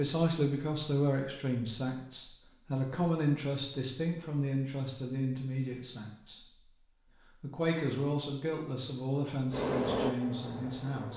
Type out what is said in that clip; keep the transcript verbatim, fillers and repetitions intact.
precisely because they were extreme sects, had a common interest distinct from the interest of the intermediate sects. The Quakers were also guiltless of all offence against James and his house.